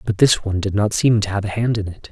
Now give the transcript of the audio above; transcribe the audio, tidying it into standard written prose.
but this one did not seem to have a hand in it.